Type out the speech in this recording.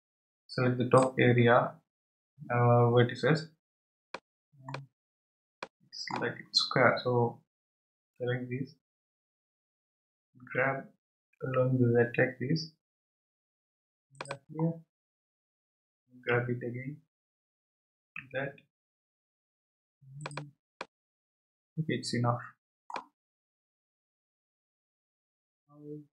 select the top area vertices. It's like a square, so select this, grab along the vertex, here, grab it again, that. Okay, it's enough.